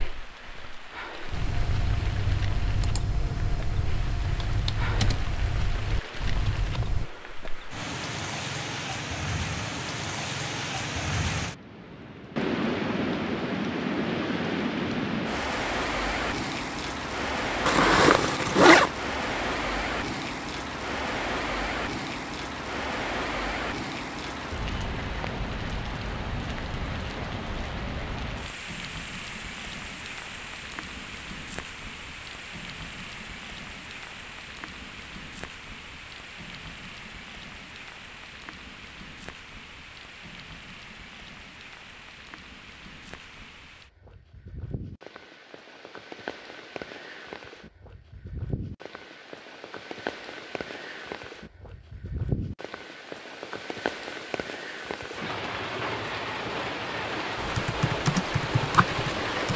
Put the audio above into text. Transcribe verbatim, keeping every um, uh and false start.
(no speech)